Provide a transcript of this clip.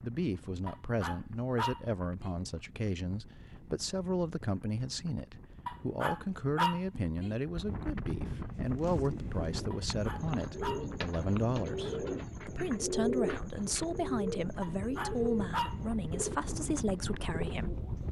The beef was not present, nor is it ever upon such occasions, but several of the company had seen it, who all concurred in the opinion that it was a good beef, and well worth the price that was set upon it, $11. The prince turned around and saw behind him a very tall man running as fast as his legs would carry him.